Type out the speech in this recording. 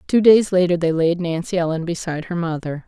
2 days later, they laid Nancy Ellen beside her mother.